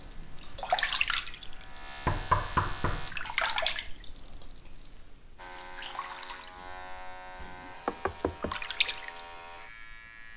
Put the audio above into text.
(no speech)